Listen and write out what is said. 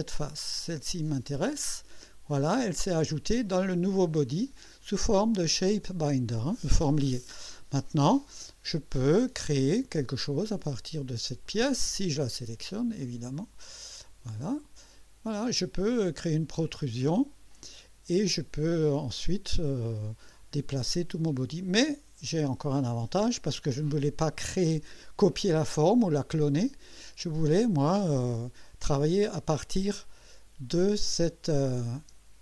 cette face. Celle-ci m'intéresse. Voilà, elle s'est ajoutée dans le nouveau body sous forme de shape binder, de forme liée. Maintenant, je peux créer quelque chose à partir de cette pièce, si je la sélectionne, évidemment. Voilà, je peux créer une protrusion et je peux ensuite déplacer tout mon body. Mais j'ai encore un avantage parce que je ne voulais pas copier la forme ou la cloner. Je voulais, moi, travailler à partir de cette